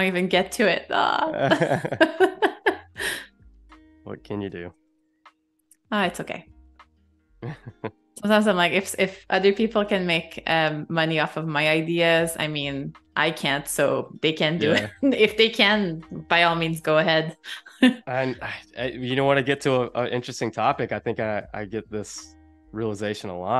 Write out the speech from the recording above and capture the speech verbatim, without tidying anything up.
even get to it. Oh. What can you do? Oh, it's okay. Sometimes I'm like, if if other people can make um, money off of my ideas, I mean, I can't, so they can do yeah. it. If they can, by all means, go ahead. And I, you know, when I get to an interesting topic, I think I, I get this realization a lot.